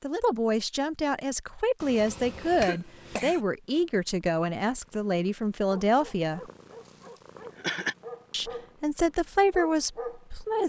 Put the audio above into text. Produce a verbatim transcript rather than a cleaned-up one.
The little boys jumped out as quickly as they could. They were eager to go and ask the lady from Philadelphia, and said the flavor was pleasant.